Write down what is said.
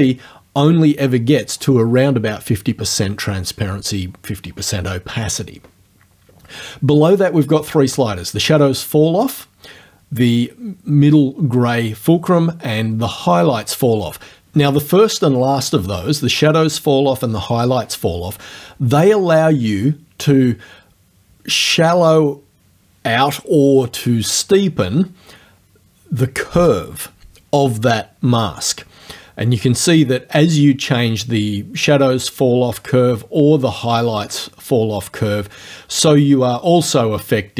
only ever gets to around about 50% transparency, 50% opacity. Below that, we've got 3 sliders: the shadows fall off, the middle grey fulcrum, and the highlights fall off. Now, the first and last of those, the shadows fall off and the highlights fall off, they allow you to shallow out or to steepen the curve of that mask. And you can see that as you change the shadows fall off curve or the highlights fall off curve, so you are also affecting